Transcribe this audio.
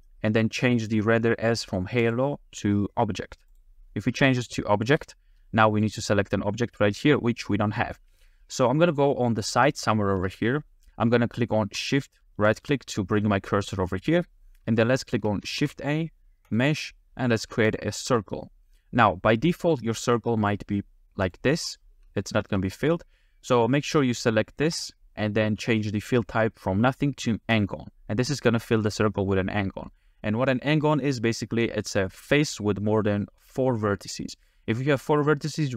and then change the render as from halo to object. If we change this to object, now we need to select an object right here, which we don't have. So I'm going to go on the side somewhere over here. I'm going to click on Shift, right click to bring my cursor over here. And then let's click on Shift A, Mesh, and let's create a circle. Now, by default, your circle might be like this. It's not going to be filled. So make sure you select this and then change the fill type from nothing to Angon. And this is going to fill the circle with an Angon. And what an Angon is, basically, it's a face with more than 4 vertices. If you have 4 vertices,